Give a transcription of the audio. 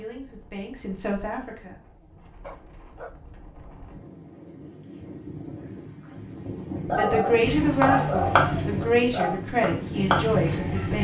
dealings with banks in South Africa. That the greater the rascal, the greater the credit he enjoys with his bank.